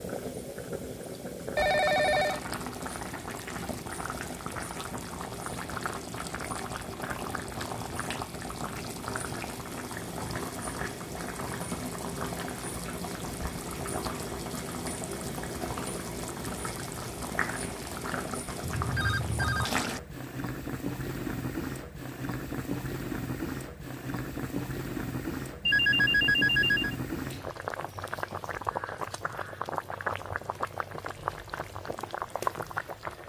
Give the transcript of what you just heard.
(no speech)